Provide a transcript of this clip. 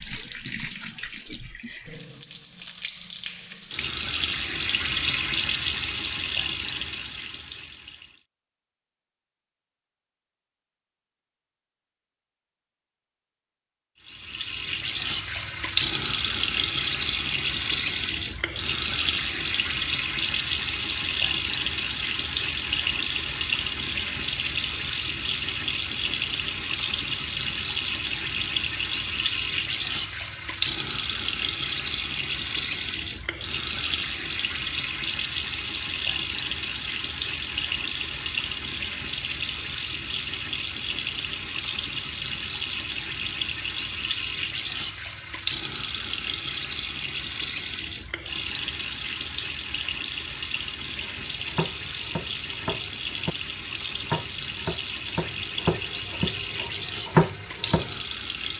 (no speech)